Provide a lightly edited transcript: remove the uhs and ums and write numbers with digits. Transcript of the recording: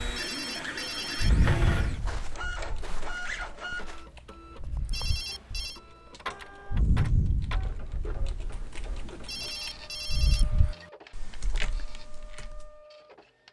(no speech)